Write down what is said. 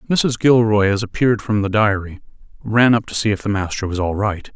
Mrs. Gilroy, as appeared from the diary, ran up to see if the master was all right.